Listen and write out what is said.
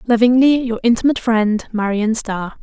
Lovingly, your intimate friend, Marion Starr.